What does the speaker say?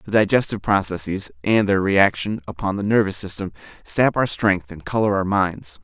The digestive processes and their reaction upon the nervous system sap our strength and color our minds.